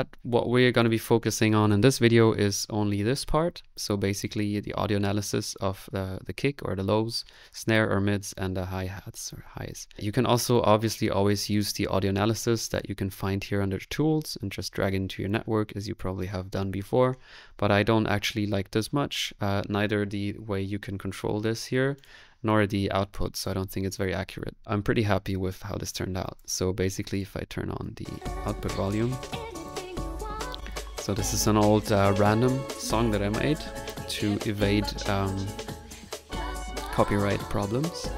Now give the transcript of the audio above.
what we're going to be focusing on in this video is only this part. So basically the audio analysis of the kick or the lows, snare or mids, and the hi-hats or highs. You can also obviously always use the audio analysis that you can find here under tools and just drag it into your network, as you probably have done before. But I don't actually like this much, neither the way you can control this here, nor the output, so I don't think it's very accurate. I'm pretty happy with how this turned out. So basically if I turn on the output volume, so this is an old random song that I made to evade copyright problems.